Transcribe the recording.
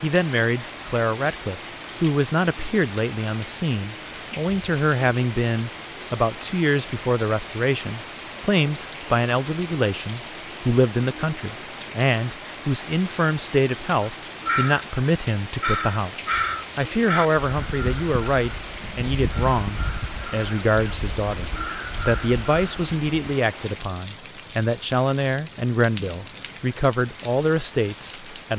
He then married Clara Ratcliffe, who has not appeared lately on the scene, owing to her having been, about 2 years before the Restoration, claimed by an elderly relation who lived in the country, and whose infirm state of health did not permit him to quit the house. I fear, however, Humphrey, that you are right and Edith wrong as regards his daughter, that the advice was immediately acted upon, and that Chaloner and Grenville recovered all their estates at